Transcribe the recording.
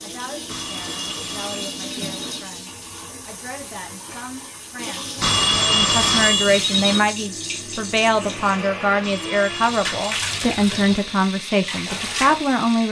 As I was preparing the hospitality of my dearest friend, I dreaded that in some trance in customary duration they might be prevailed upon to regard me as irrecoverable and turn to conversation. But the traveler only